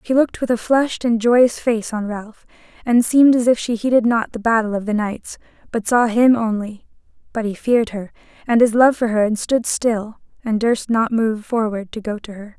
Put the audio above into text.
He looked with a flushed and joyous face on Ralph, and seemed as if she heeded not the battle of the knights, but saw him only. But he feared her, and his love for her, and stood still, and durst not move forward to go to her.